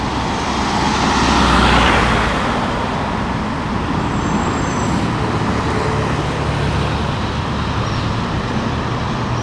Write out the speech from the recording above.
(no speech)